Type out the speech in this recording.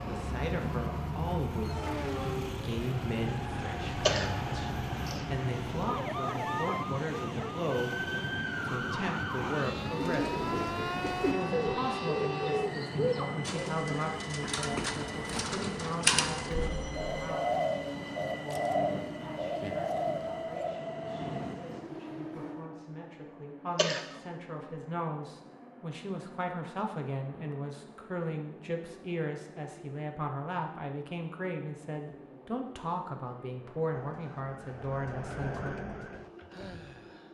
The sight of her always gave men fresh courage, and they flocked from the four corners of the globe to attempt the work of rescue. It was impossible to resist this people when she held them up to each other, putting her own passes. On the center of his nose, when she was quite herself again and was curling Jip's ears as he lay upon her lap, I became grave and said, "Don't talk about being poor and working hard," said Dora, nestling closer.